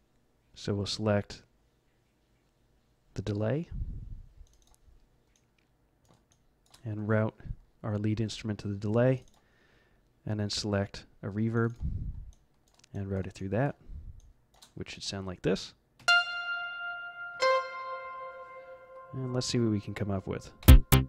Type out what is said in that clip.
So we'll select the delay and route our lead instrument to the delay, and then select a reverb and route it through that, which should sound like this. And let's see what we can come up with.